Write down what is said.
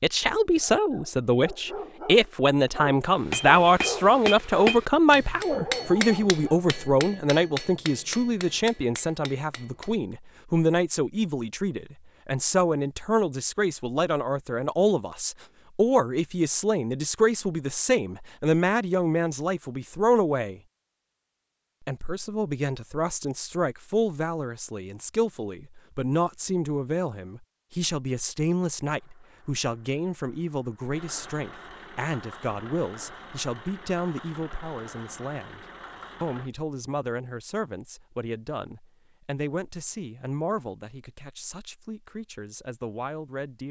"It shall be so," said the witch, "if when the time comes thou art strong enough to overcome my power." For either he will be overthrown, and the knight will think he is truly the champion sent on behalf of the queen, whom the knight so evilly treated, and so an eternal disgrace will light on Arthur and all of us; or if he is slain, the disgrace will be the same, and the mad young man's life will be thrown away." And Perceval began to thrust and strike full valorously and skilfully, but naught seemed to avail him. "He shall be a stainless knight, who shall gain from evil the greatest strength, and, if God wills, he shall beat down the evil powers in this land." Home he told his mother and her servants what he had done, and they went to see, and marvelled that he could catch such fleet creatures as the wild red deer.